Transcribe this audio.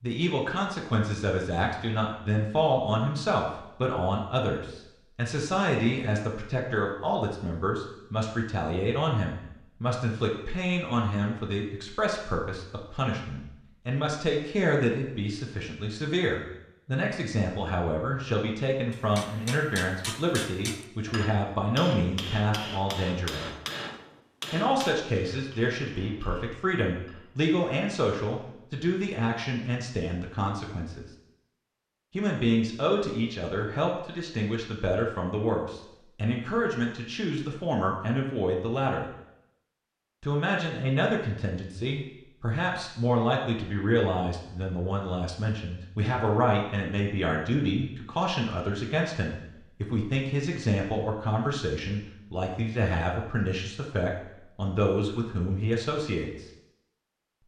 The evil consequences of his acts do not then fall on himself, but on others. And society, as the protector of all its members, must retaliate on him, must inflict pain on him for the express purpose of punishment, and must take care that it be sufficiently severe. The next example, however, shall be taken from an interference with liberty, which we have by no means past all danger of. In all such cases, there should be perfect freedom, legal and social, to do the action and stand the consequences. Human beings owe to each other help to distinguish the better from the worse, and encouragement to choose the former and avoid the latter. To imagine another contingency, perhaps more likely to be realized than the one last mentioned, we have a right, and it may be our duty, to caution others against him, if we think his example or conversation likely to have a pernicious effect on those with whom he associates.